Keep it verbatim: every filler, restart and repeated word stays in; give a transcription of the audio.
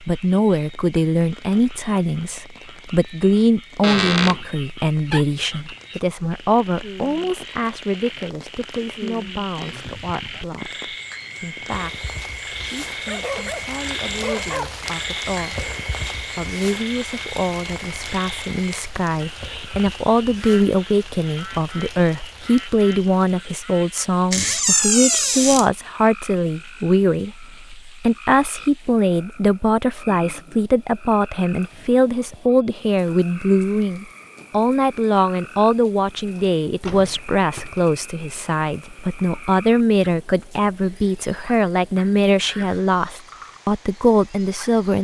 but nowhere could they learn any tidings, but glean only mockery and derision. It is moreover almost as ridiculous to place no bounds to our applause. In fact, it is entirely oblivious of it all, oblivious of all that was passing in the sky and of all the dewy awakening of the earth. He played one of his old songs, of which he was heartily weary, and as he played, the butterflies flitted about him and filled his old hair with blue rings. All night long and all the watching day it was pressed close to his side, but no other mirror could ever be to her like the mirror she had lost. But the gold and the silver and